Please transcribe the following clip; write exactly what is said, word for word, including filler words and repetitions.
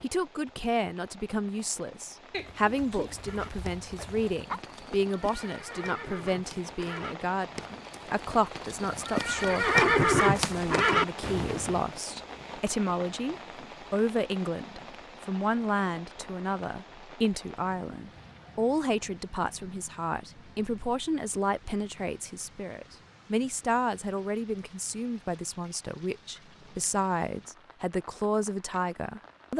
He took good care not to become useless. Having books did not prevent his reading. Being a botanist did not prevent his being a gardener. A clock does not stop short at the precise moment when the key is lost. Etymology: over England, from one land to another, into Ireland. All hatred departs from his heart, in proportion as light penetrates his spirit. Many stars had already been consumed by this monster which, besides, had the claws of a tiger.